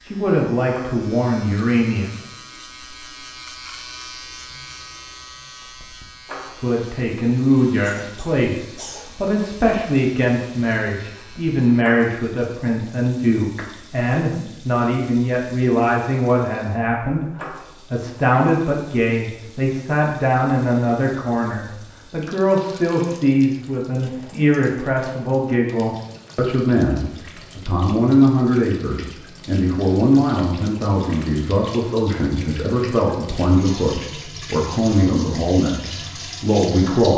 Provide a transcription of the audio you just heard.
She would have liked to warn Urania, who had taken Rudyard's place, but especially against marriage, even marriage with a prince and duke, and, not even yet realizing what had happened, astounded but gay, they sat down in another corner. The girl still ceased with an irrepressible giggle. Such of man, upon 1 in 100 acres, and before 1 mile in 10,000 of the exhaustless ocean has ever felt the plunge afoot, or combing of the whole neck. Lo, we crawl